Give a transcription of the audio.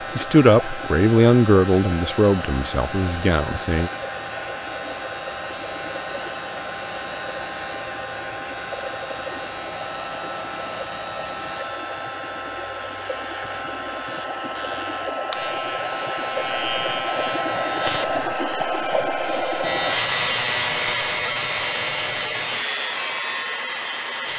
He stood up, gravely ungirdled, and disrobed himself of his gown, saying,